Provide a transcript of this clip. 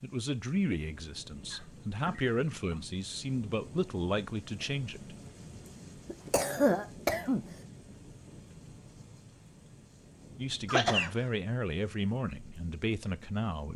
It was a dreary existence, and happier influences seemed but little likely to change it. He used to get up very early every morning and bathe in a canal